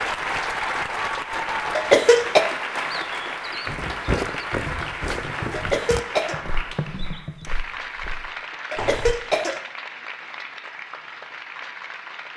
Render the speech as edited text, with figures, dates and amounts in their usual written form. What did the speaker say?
(no speech)